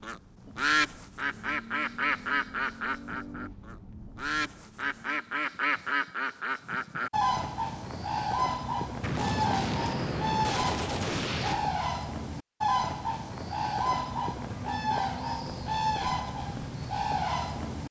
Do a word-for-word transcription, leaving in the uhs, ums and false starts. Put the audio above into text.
(no speech)